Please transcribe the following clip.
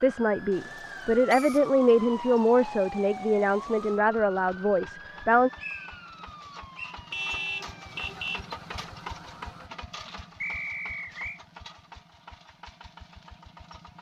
This might be, but it evidently made him feel more so to make the announcement in rather a loud voice, balanced.